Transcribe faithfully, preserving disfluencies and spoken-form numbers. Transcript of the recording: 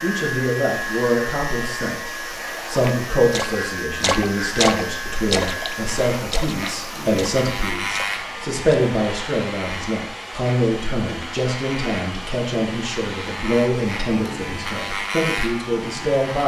Each of the elect wore an accomplished saint, some cult association being established between a son of peace and a centipede, suspended by a string around his neck. Conway turned just in time to catch on his shoulder the blow intended for his head. Centipedes were to stand by